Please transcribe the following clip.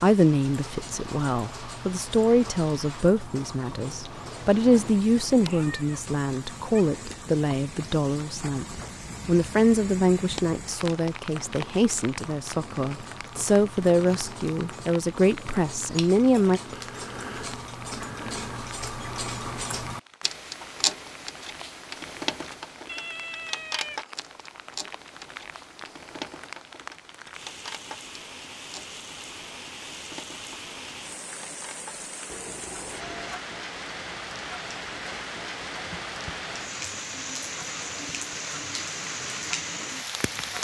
Either name befits it well, for the story tells of both these matters, but it is the use and wont in this land to call it the Lay of the Dolorous Lamp. When the friends of the vanquished knights saw their case, they hastened to their succour. So for their rescue there was a great press, and many a much